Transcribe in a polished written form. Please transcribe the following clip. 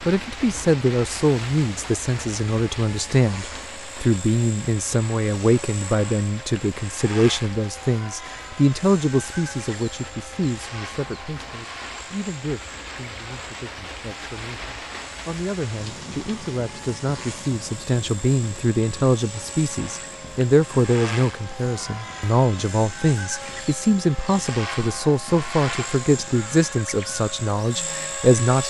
But if it be said that our soul needs the senses in order to understand, through being in some way awakened by them to the consideration of those things, the intelligible species of which it receives from the separate principles, even this seems an insufficient explanation. On the other hand, the intellect does not receive substantial being through the intelligible species, and therefore there is no comparison. Knowledge of all things, it seems impossible for the soul so far to forget the existence of such knowledge as not